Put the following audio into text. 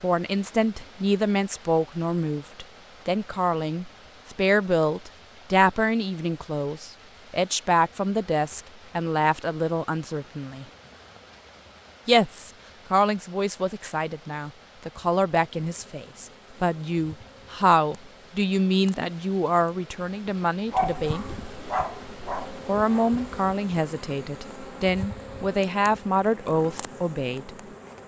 For an instant neither man spoke nor moved. Then Carling, spare built, dapper in evening clothes, edged back from the desk and laughed a little uncertainly. "Yes," Carling's voice was excited now, the color back in his face. "But how do you mean that you are returning the money to the bank?" For a moment Carling hesitated, then with a half-muttered oath obeyed.